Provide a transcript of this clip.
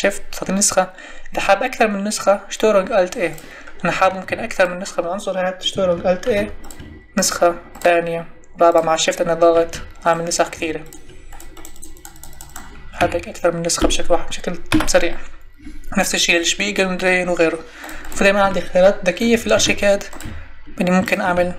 شفت النسخة. إذا حاب أكثر من نسخة اشتغل ألت A. أنا حاب ممكن أكثر من نسخة من العنصر هاد تشتغل ألت A، نسخة ثانية رابعة مع شيفت. أنا ضاغط أعمل نسخ كثيرة، حرك أكثر من نسخة بشكل واحد بشكل سريع. نفس الشيء الشبيجل ودرين وغيره. فدايما عندي خيارات ذكية في الأرشيكاد، إني ممكن أعمل